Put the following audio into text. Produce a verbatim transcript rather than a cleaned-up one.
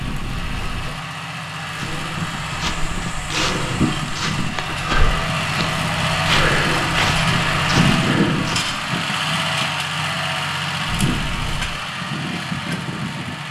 (no speech)